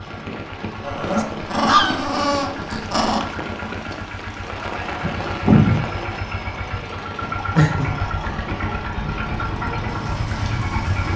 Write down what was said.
(no speech)